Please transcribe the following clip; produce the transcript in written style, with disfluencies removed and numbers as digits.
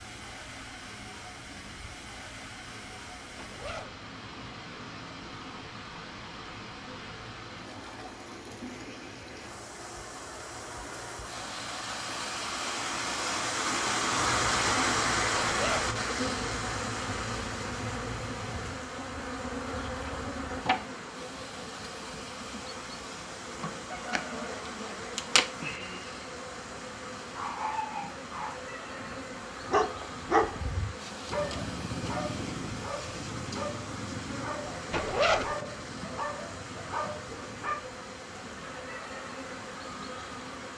(no speech)